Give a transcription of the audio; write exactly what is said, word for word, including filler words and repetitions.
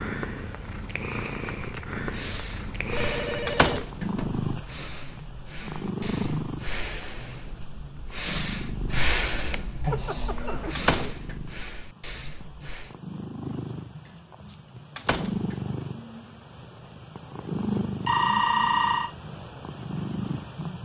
(no speech)